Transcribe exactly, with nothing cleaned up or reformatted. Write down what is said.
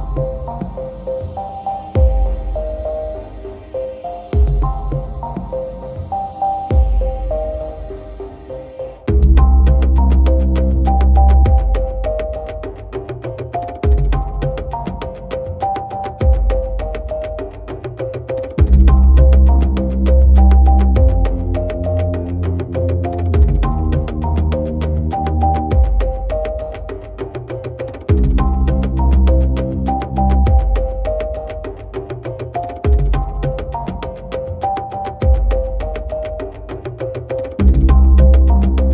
(no speech)